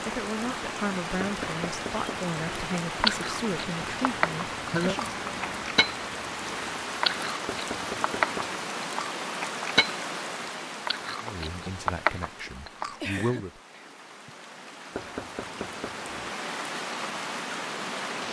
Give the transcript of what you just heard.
If it were not that Farmer Browntree was thoughtful enough to hang a piece of suet in a tree for me. Hello. Into that connection, you will